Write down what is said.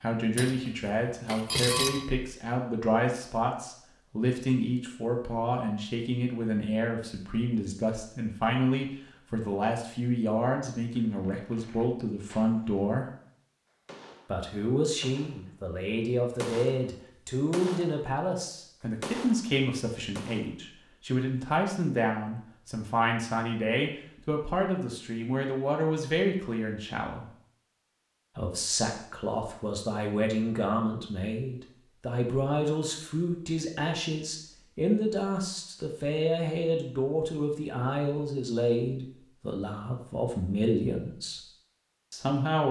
how gingerly he treads, how carefully picks out the driest spots, lifting each forepaw and shaking it with an air of supreme disgust, and finally, for the last few yards, making a reckless bolt to the front door. But who was she, the lady of the dead, tombed in a palace? When the kittens came of sufficient age, she would entice them down, some fine sunny day, to a part of the stream where the water was very clear and shallow. Of sackcloth was thy wedding garment made, thy bridal's fruit is ashes, in the dust the fair-haired daughter of the isles is laid, the love of millions. Somehow